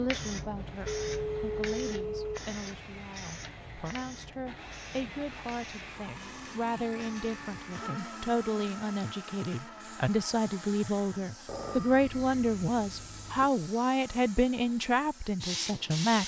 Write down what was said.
little about her. The ladies, in a little while, pronounced her a good-hearted thing, rather indifferent-looking, totally uneducated, and decidedly vulgar. The great wonder was, how Wyatt had been entrapped into such a match.